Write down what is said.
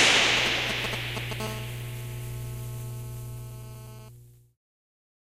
(no speech)